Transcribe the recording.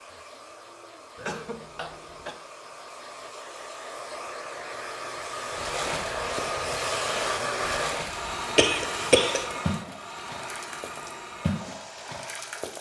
(no speech)